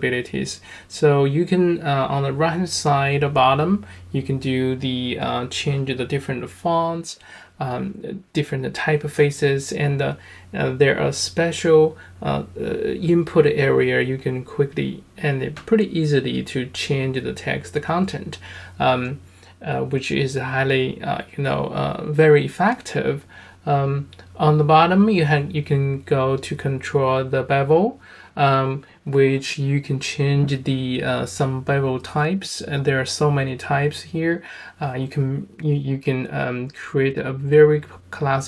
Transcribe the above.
abilities. So you can on the right hand side, the bottom, you can do the change the different fonts, different typefaces, and there are special input area you can quickly and pretty easily to change the text content, which is highly very effective. On the bottom, you can go to control the bevel, which you can change the some bevel types, and there are so many types here. You can create a very classic